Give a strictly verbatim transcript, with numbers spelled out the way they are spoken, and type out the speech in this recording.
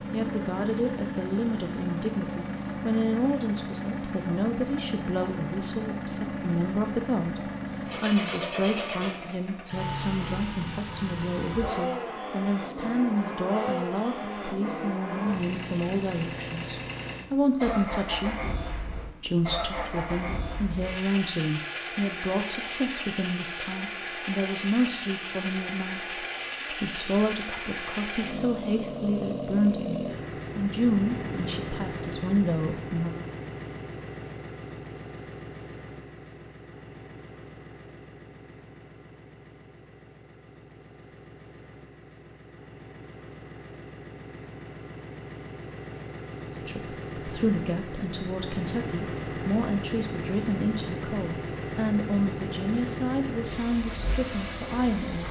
He had regarded it as the limit of indignity when an ordinance was held that nobody should blow a whistle except a member of the guard, and it was great fun for him to have some drunken customer blow a whistle and then stand in his door and laugh at policemen running in from all directions. "I won't let them touch you." June stopped with him, and Hale ran to him. He had brought success with him this time, and there was no sleep for him that night. He swallowed a cup of coffee so hastily that it burned him, and June, when she passed his window, murmured, through the gap and toward Kentucky. More entries were driven into the coal, and on the Virginia side were signs of stripping for iron ore.